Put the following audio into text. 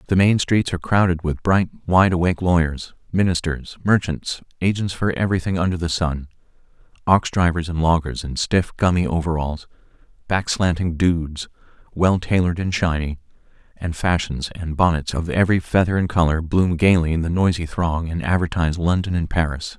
The main streets are crowded with bright, wide-awake lawyers, ministers, merchants, agents for everything under the sun, ox drivers and loggers in stiff, gummy overalls, back-slanting dudes, well-tailored and shiny, and fashions and bonnets of every feather and color bloom gaily in the noisy throng and advertise London and Paris.